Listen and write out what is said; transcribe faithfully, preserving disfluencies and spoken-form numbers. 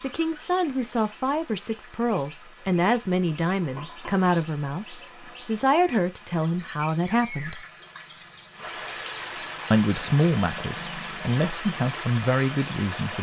The king's son, who saw five or six pearls and as many diamonds come out of her mouth, desired her to tell him how that happened. And with small matters, unless he has some very good reason for